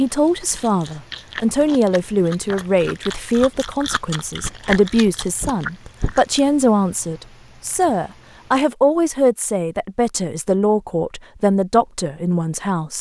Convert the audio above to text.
He told his father. Antoniello flew into a rage with fear of the consequences and abused his son. But Cienzo answered, "Sir, I have always heard say that better is the law court than the doctor in one's house.